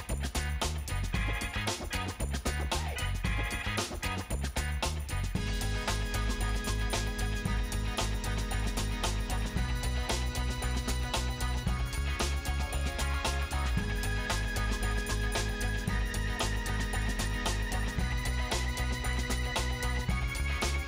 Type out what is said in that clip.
(no speech)